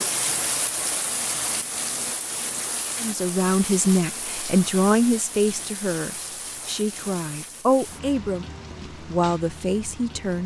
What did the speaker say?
Around his neck and drawing his face to hers, she cried, "Oh, Abram," while the face he turned